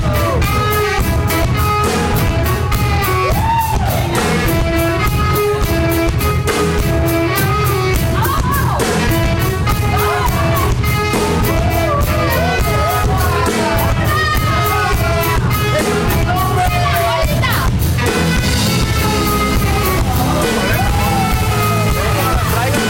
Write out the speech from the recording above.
(no speech)